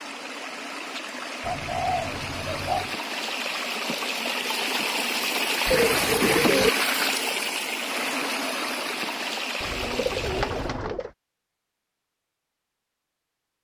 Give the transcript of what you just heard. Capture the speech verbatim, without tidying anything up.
(no speech)